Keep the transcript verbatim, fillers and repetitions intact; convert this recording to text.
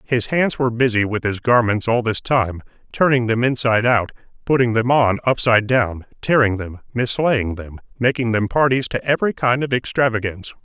His hands were busy with his garments all this time, turning them inside out, putting them on upside down, tearing them, mislaying them, making them parties to every kind of extravagance.